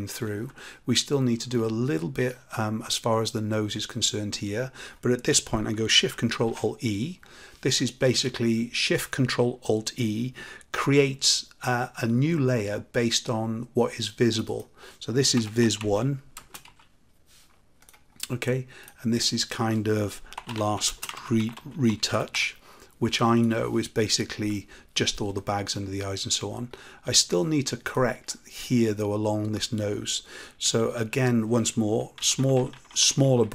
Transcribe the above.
through. We still need to do a little bit as far as the nose is concerned here, but at this point I go Shift Control Alt E. This is basically Shift Control Alt E creates a new layer based on what is visible. So this is Vis 1, okay, and this is kind of last retouch, which I know is basically just all the bags under the eyes and so on. I still need to correct here though along this nose. So again, once more, smaller